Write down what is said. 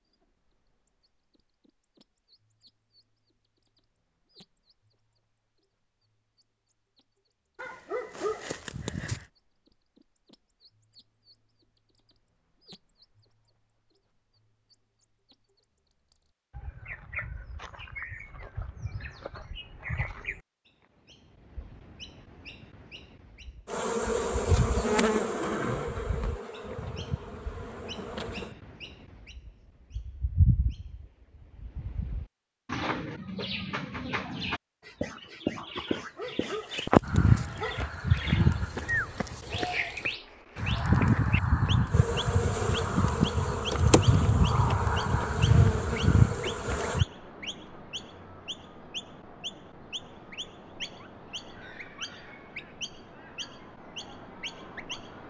(no speech)